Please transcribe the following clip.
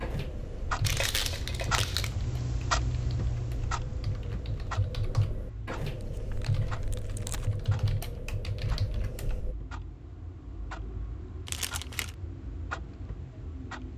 (no speech)